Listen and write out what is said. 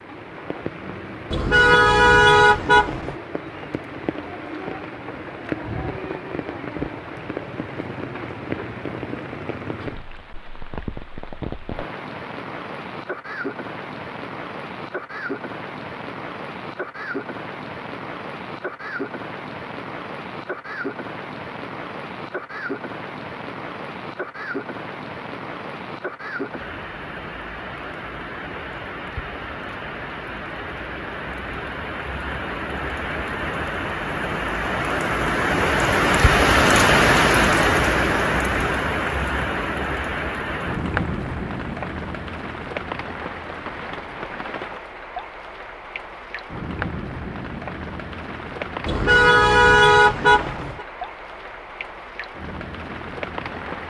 (no speech)